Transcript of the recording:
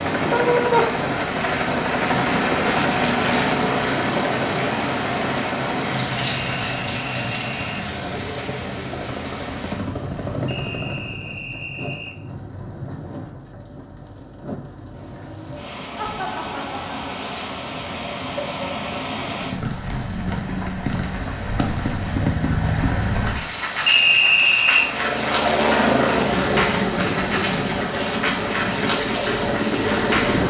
(no speech)